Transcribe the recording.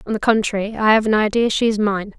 On the contrary, I have an idea she is mine.